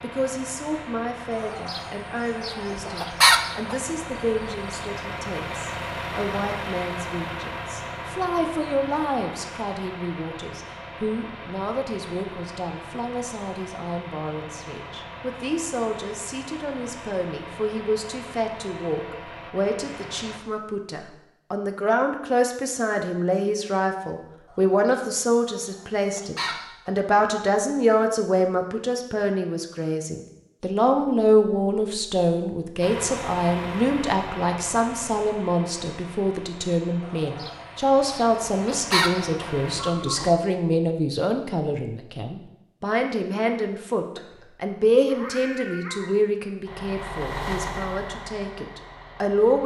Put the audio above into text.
because he sought my favour, and I refused him. And this is the vengeance that he takes, a white man's vengeance. Fly for your lives, cried Henry Waters, who, now that his work was done, flung aside his iron bar and sledge. With these soldiers seated on his pony, for he was too fat to walk, waited the chief Maputa. On the ground close beside him lay his rifle, where one of the soldiers had placed it, and about a dozen yards away Maputa's pony was grazing. The long, low wall of stone with gates of iron loomed up like some sullen monster before the determined men. Charles felt some misgivings at first on discovering men of his own colour in the camp. Bind him hand and foot, and bear him tenderly to where he can be cared for, his power to take it. A law